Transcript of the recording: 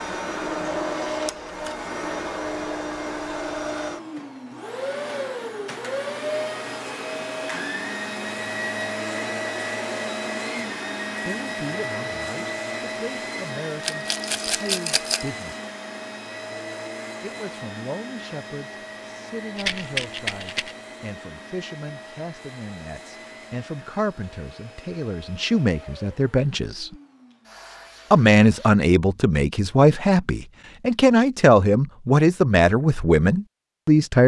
It was from lonely shepherds sitting on the hillside, and from fishermen casting their nets, and from carpenters and tailors and shoemakers at their benches. A man is unable to make his wife happy, and can I tell him what is the matter with women? These tired